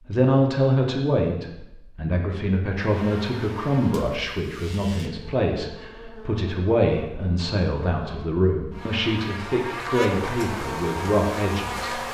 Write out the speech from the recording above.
Then I'll tell her to wait. And Agrafena Petrovna took a crumb brush, which was not in its place, put it away, and sailed out of the room. A sheet of thick grey paper with rough edges.